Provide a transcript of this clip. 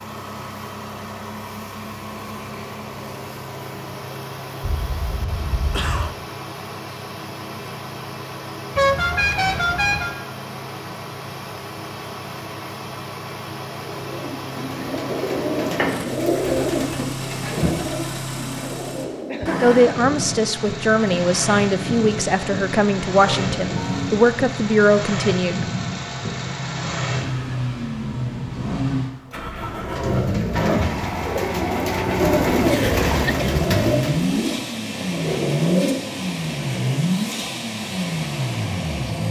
Though the armistice with Germany was signed a few weeks after her coming to Washington, the work of the Bureau continued.